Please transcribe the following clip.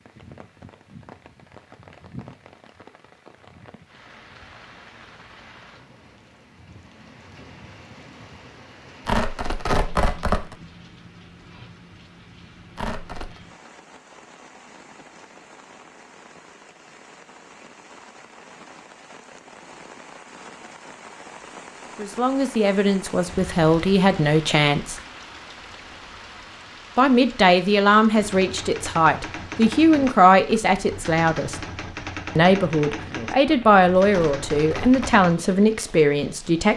For as long as the evidence was withheld, he had no chance. By midday, the alarm has reached its height. The hue and cry is at its loudest. The neighbourhood, aided by a lawyer or two and the talents of an experienced detective.